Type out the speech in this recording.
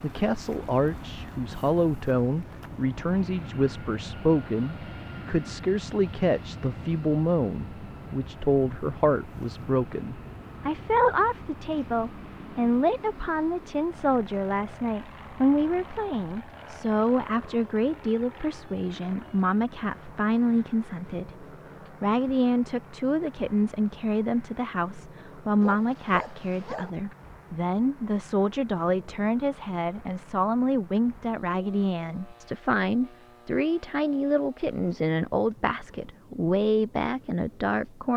The castle arch, whose hollow tone returns each whisper spoken, could scarcely catch the feeble moan which told her heart was broken. I fell off the table and lit upon the tin soldier last night when we were playing. So, after a great deal of persuasion, Mamma Cat finally consented. Raggedy Ann took 2 of the kittens and carried them to the house, while Mamma Cat carried the other. Then the soldier dolly turned his head and solemnly winked at Raggedy Ann. To find 3 tiny little kittens in an old basket way back in a dark corner.